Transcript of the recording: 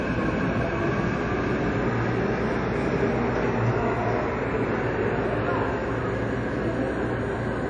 (no speech)